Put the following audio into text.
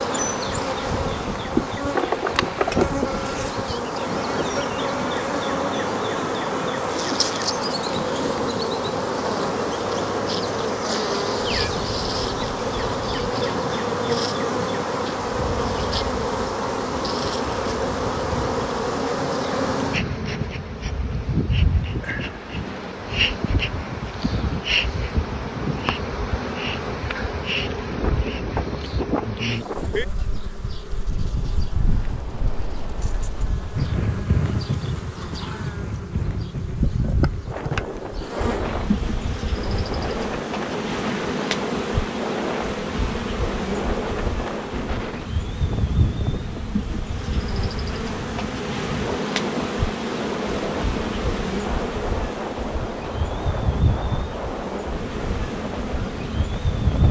(no speech)